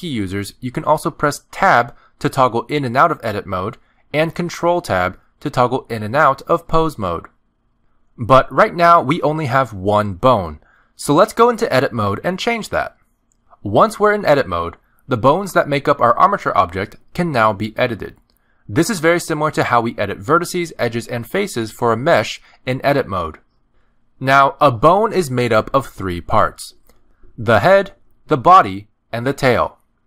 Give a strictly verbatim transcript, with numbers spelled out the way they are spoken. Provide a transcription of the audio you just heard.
key users, you can also press Tab to toggle in and out of edit mode, and Control Tab to toggle in and out of pose mode. But right now we only have one bone, so let's go into edit mode and change that. Once we're in edit mode, the bones that make up our armature object can now be edited. This is very similar to how we edit vertices, edges, and faces for a mesh in edit mode. Now, a bone is made up of three parts: the head, the body, and the tail.